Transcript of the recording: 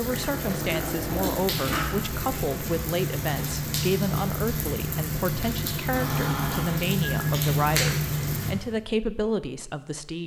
There were circumstances, moreover, which, coupled with late events, gave an unearthly and portentous character to the mania of the rider, and to the capabilities of the steed.